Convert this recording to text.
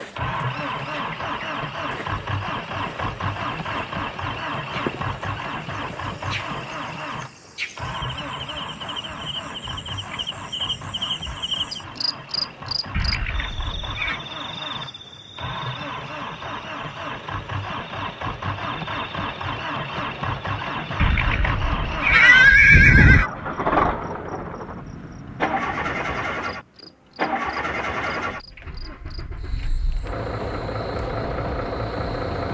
(no speech)